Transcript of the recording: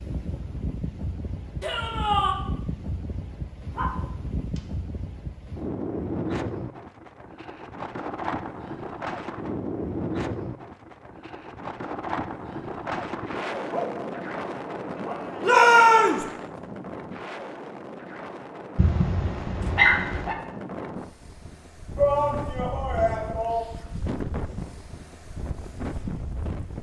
(no speech)